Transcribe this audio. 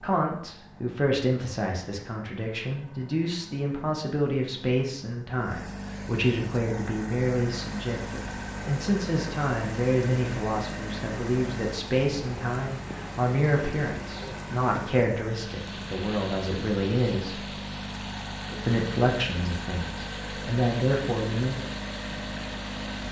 Kant, who first emphasized this contradiction, deduced the impossibility of space and time, which he declared to be merely subjective; and since his time very many philosophers have believed that space and time are mere appearance, not characteristic of the world as it really is, but infinite collections of things, and that therefore meaningless.